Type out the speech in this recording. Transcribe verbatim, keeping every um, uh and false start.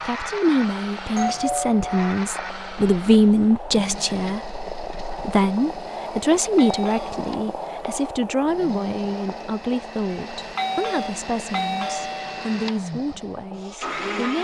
Captain Nemo finished his sentence with a vehement gesture. Then, addressing me directly, as if to drive away an ugly thought, on other specimens on these waterways,